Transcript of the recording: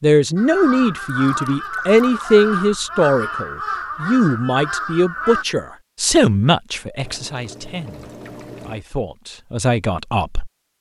There's no need for you to be anything historical. You might be a butcher. So much for exercise 10, I thought as I got up.